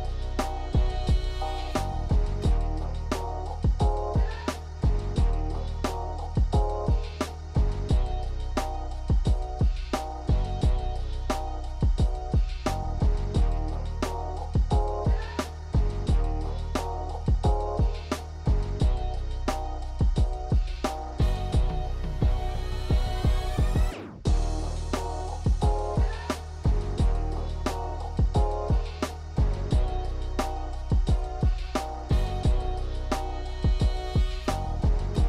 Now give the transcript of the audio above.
(no speech)